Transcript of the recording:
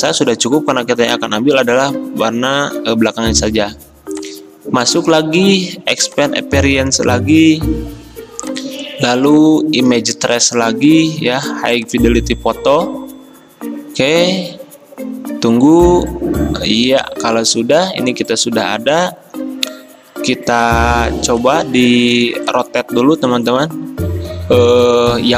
rasa sudah cukup karena kita yang akan ambil adalah warna belakangnya saja. Masuk lagi, expand appearance lagi, lalu image trace lagi ya, high fidelity photo. Oke, tunggu. Iya, kalau sudah, ini kita sudah ada. Kita coba di rotate dulu teman-teman. Ya